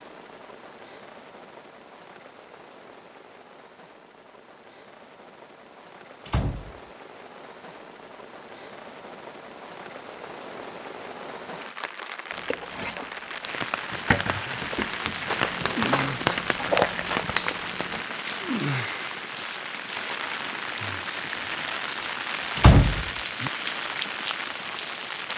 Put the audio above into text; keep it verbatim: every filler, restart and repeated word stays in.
(no speech)